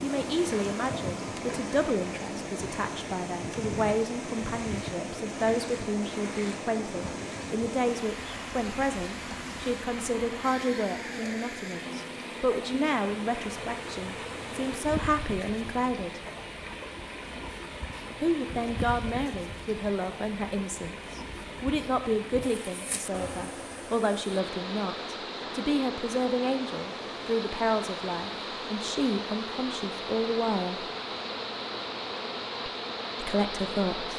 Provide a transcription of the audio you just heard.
You may easily imagine that a double interest was attached by them to the ways and companionships of those with whom she had been acquainted in the days which, when present, she had considered hardly work and monotonous, but which now, in retrospection, seemed so happy and unclouded. Who would then guard Mary with her love and her innocence? Would it not be a goodly thing to serve her, although she loved him not, to be her preserving angel through the perils of life, and she unconscious all the while? To collect her thoughts.